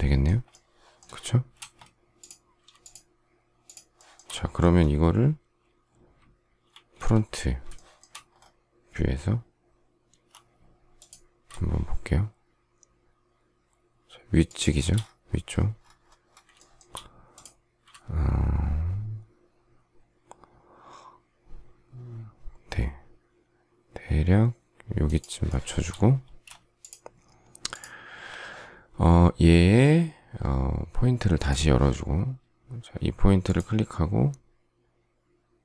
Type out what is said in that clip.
되겠네요. 그쵸? 자, 그러면 이거를 프론트 뷰에서 한번 볼게요. 자, 위쪽이죠? 위쪽. 네. 대략 여기쯤 맞춰주고, 얘의 포인트를 다시 열어주고, 자, 이 포인트를 클릭하고